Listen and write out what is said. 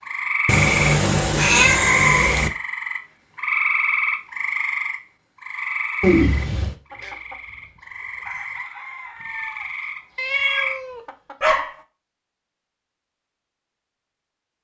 (no speech)